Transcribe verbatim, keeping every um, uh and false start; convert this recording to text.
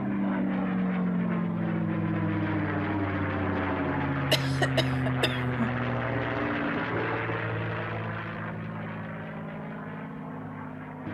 (no speech)